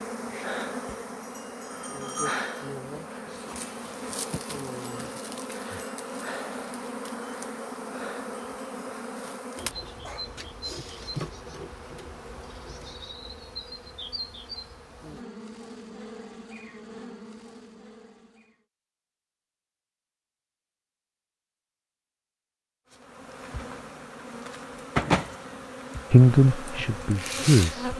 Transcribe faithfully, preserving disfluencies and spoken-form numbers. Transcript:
Kingdom should be his.